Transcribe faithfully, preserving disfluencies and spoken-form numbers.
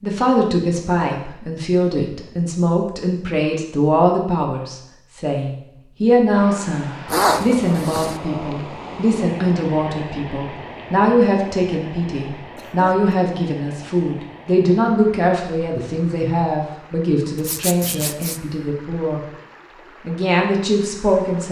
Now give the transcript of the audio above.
The father took his pipe, and filled it, and smoked and prayed to all the powers, saying, "Hear now, son, listen above people, listen underwater people. Now you have taken pity, now you have given us food." They do not look carefully at the things they have, but give to the stranger and pity the poor. Again the chief spoke and said,